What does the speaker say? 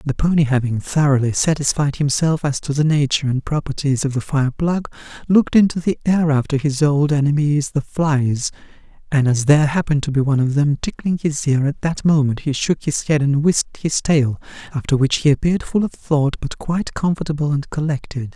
The pony, having thoroughly satisfied himself as to the nature and properties of the fire-plug, looked into the air after his old enemies, the flies, and as there happened to be one of them tickling his ear at that moment, he shook his head and whisked his tail, after which he appeared full of thought, but quite comfortable and collected.